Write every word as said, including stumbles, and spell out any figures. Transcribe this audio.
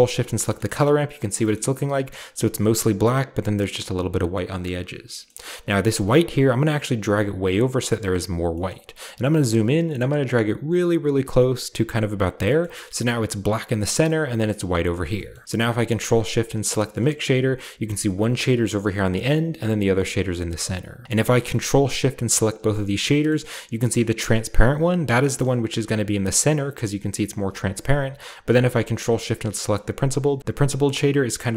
Shift and select the color ramp, you can see what it's looking like. So it's mostly black, but then there's just a little bit of white on the edges. Now this white here, I'm going to actually drag it way over so that there is more white. And I'm going to zoom in and I'm going to drag it really, really close to kind of about there. So now it's black in the center and then it's white over here. So now if I Control Shift and select the mix shader, you can see one shader's over here on the end and then the other shader's in the center. And if I Control Shift and select both of these shaders, you can see the transparent one, that is the one which is going to be in the center because you can see it's more transparent. But then if I Control Shift and select the principled, the principled shader is kind of